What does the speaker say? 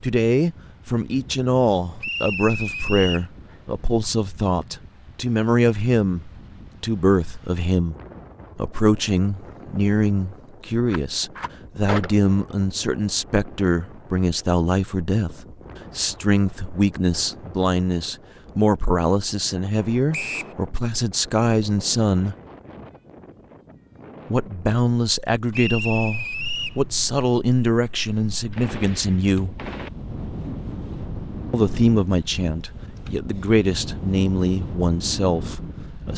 Today, from each and all, a breath of prayer, a pulse of thought, to memory of him, to birth of him. Approaching, nearing, curious, thou dim, uncertain spectre, bringest thou life or death? Strength, weakness, blindness, more paralysis and heavier, or placid skies and sun? What boundless aggregate of all? What subtle indirection and significance in you? The theme of my chant, yet the greatest, namely oneself, a